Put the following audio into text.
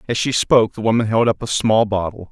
As she spoke, the woman held up a small bottle.